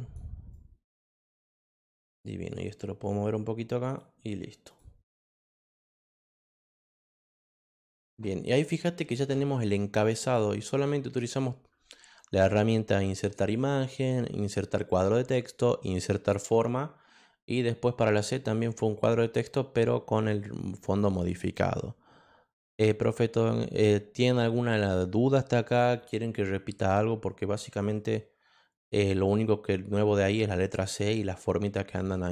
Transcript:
Divino. Y esto lo puedo mover un poquito acá y listo. Bien, y ahí fíjate que ya tenemos el encabezado y solamente utilizamos la herramienta insertar imagen, insertar cuadro de texto, insertar forma. Y después para la C también fue un cuadro de texto, pero con el fondo modificado. Profe, ¿tienen alguna duda hasta acá? ¿Quieren que repita algo? Porque básicamente lo único que nuevo de ahí es la letra C y las formitas que andan ahí.